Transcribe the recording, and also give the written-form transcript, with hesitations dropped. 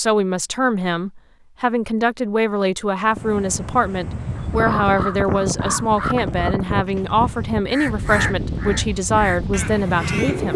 so we must term him, having conducted Waverley to a half-ruinous apartment, where, however, there was a small camp bed, and having offered him any refreshment which he desired, was then about to leave him.